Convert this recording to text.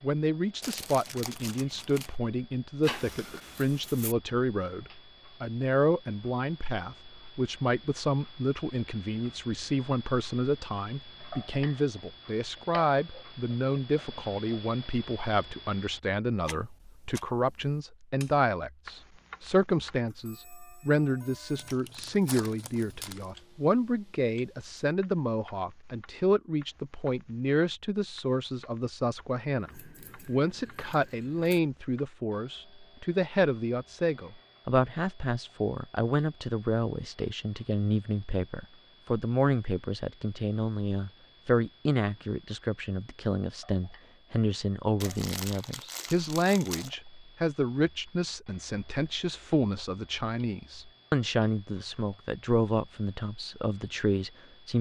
When they reached the spot where the Indians stood pointing into the thicket that fringed the military road, a narrow and blind path, which might with some little inconvenience receive one person at a time, became visible. They ascribed the known difficulty one people have to understand another to corruptions and dialects. Circumstances rendered this sister singularly dear to the author. One brigade ascended the Mohawk until it reached the point nearest to the sources of the Susquehanna, whence it cut a lane through the forest to the head of the Otsego. About 4:30, I went up to the railway station to get an evening paper, for the morning papers had contained only a very inaccurate description of the killing of Stent, Henderson, Ogilvy, and the others. His language has the richness and sententious fullness of the Chinese. The sun shining through the smoke that drove up from the tops of the trees